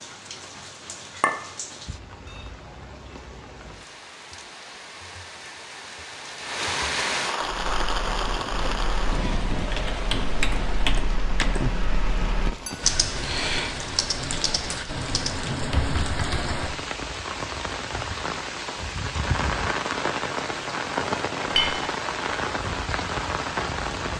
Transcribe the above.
(no speech)